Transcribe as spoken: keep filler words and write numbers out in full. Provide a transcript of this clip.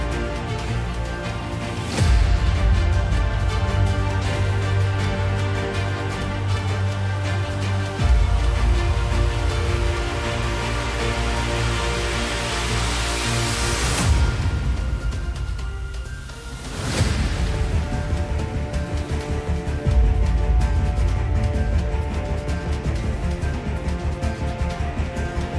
(no speech)